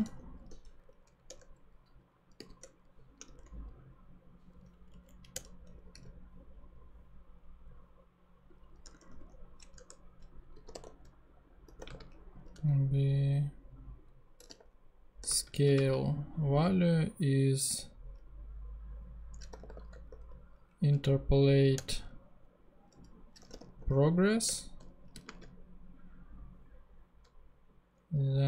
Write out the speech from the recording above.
The scale value is interpolate progress. Then